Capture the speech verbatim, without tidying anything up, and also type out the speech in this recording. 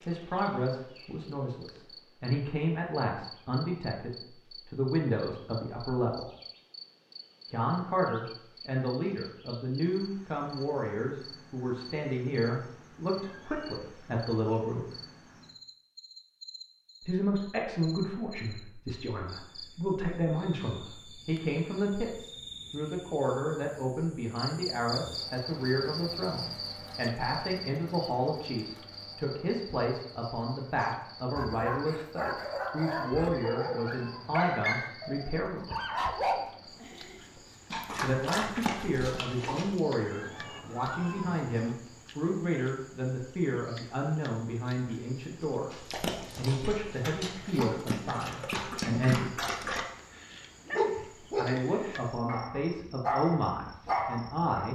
His progress was noiseless, and he came at last, undetected, to the windows of the upper level. John Carter and the leader of the new-come warriors who were standing near looked quickly at the little group. "It is a most excellent good fortune, this joiner. It will take their minds from us." He came from the pits, through the corridor that opened behind the arras at the rear of the throne, and passing into the Hall of Chiefs, took his place upon the back of a riderless foe, whose warrior was in Onagon repairable. But at last the fear of his own warriors, watching behind him, grew greater than the fear of the unknown behind the ancient door, and he pushed the heavy steel aside and entered. I looked upon the face of Omai, and I,